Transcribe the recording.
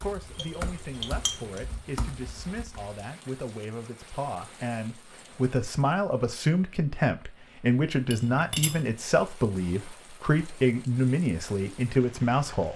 Of course, the only thing left for it is to dismiss all that with a wave of its paw, and with a smile of assumed contempt, in which it does not even itself believe, creep ignominiously into its mouse hole.